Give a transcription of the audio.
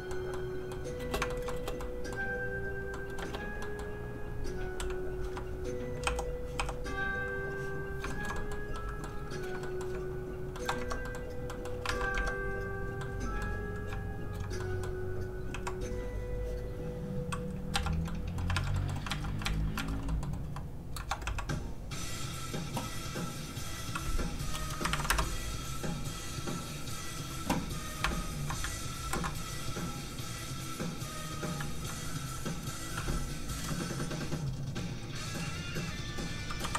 (no speech)